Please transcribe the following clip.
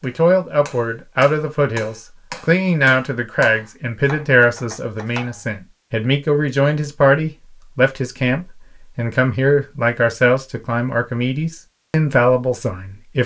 We toiled upward out of the foothills, clinging now to the crags and pitted terraces of the main ascent. Had Meeko rejoined his party, left his camp, and come here like ourselves to climb Archimedes? Infallible sign. If